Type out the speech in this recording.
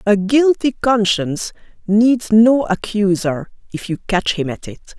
A guilty conscience needs no accuser if you catch him at it.